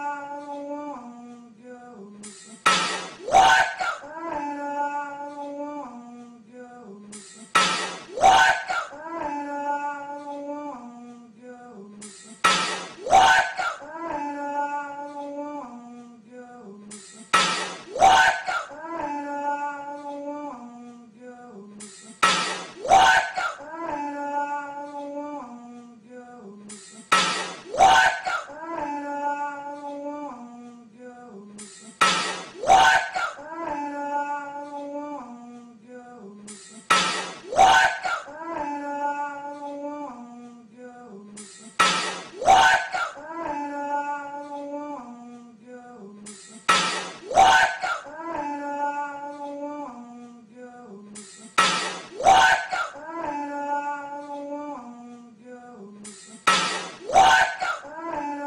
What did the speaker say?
(no speech)